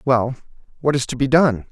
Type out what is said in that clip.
Well, what is to be done?